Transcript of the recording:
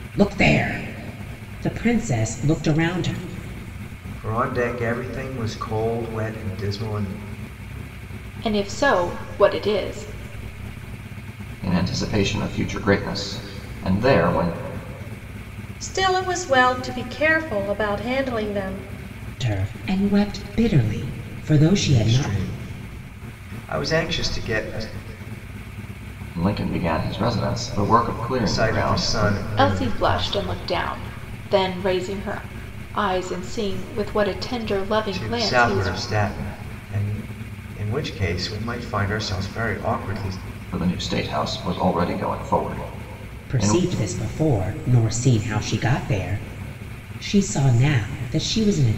Look there. The princess looked around her. For on deck everything was cold, wet, and dismal, and if so, what it is. In anticipation of future greatness. And there, when... Still it was well to be careful about handling them. And wept bitterly, for though she had not... I was anxious to get... Lincoln began his residence, the work of clearing the ground. Elsie blushed and looked down. Then, raising her eyes and seeing with what a tender, loving glance he was... of Staten, and in which case we might find ourselves very awkwardly... For the new State House was already going forward. Perceived this before, nor seen how she got there. She saw now that she was in a